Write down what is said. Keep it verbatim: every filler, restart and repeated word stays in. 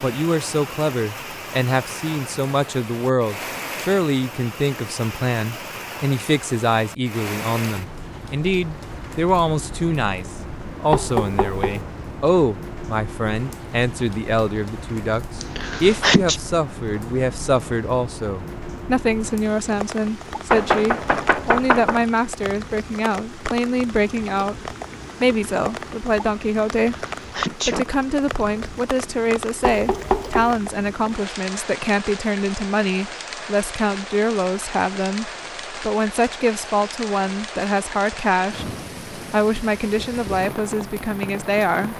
But you are so clever, and have seen so much of the world. Surely you can think of some plan. And he fixed his eyes eagerly on them. Indeed, they were almost too nice, also in their way. Oh, my friend, answered the elder of the two ducks, if you have suffered, we have suffered also. Nothing, Señor Samson, said she, only that my master is breaking out, plainly breaking out. Maybe so, replied Don Quixote. But to come to the point, what does Teresa say? Talents and accomplishments that can't be turned into money, lest Count Dirlos have them. But when such gifts fall to one that has hard cash, I wish my condition of life was as becoming as they are.